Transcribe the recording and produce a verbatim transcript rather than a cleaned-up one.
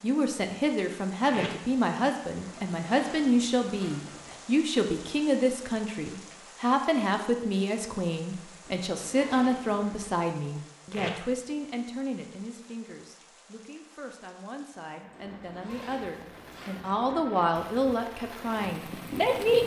You were sent hither from heaven to be my husband, and my husband you shall be. You shall be king of this country, half and half with me as queen, and shall sit on a throne beside me. Again, twisting and turning it in his fingers, looking first on one side and then on the other. And all the while ill luck kept crying, "Let me